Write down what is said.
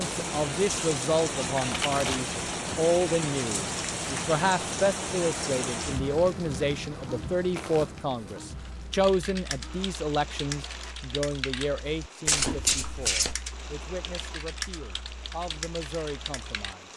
of this result upon parties old and new is perhaps best illustrated in the organization of the 34th Congress, chosen at these elections during the year 1854, which witnessed the repeal of the Missouri Compromise.